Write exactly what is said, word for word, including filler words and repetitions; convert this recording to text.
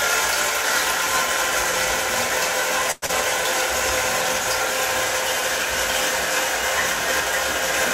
(no speech)